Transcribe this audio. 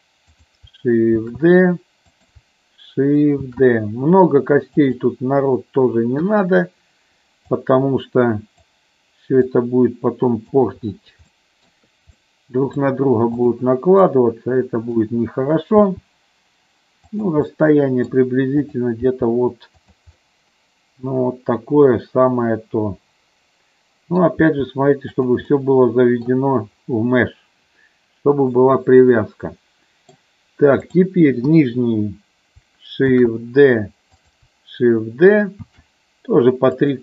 Shift-D, Shift-D. Много костей тут народ тоже не надо, потому что все это будет потом портить. Друг на друга будут накладываться, это будет нехорошо. Ну, расстояние приблизительно где-то вот, ну, вот такое самое то. Ну, опять же, смотрите, чтобы все было заведено в меш, чтобы была привязка. Так, теперь нижний Shift-D, Shift-D, тоже по 3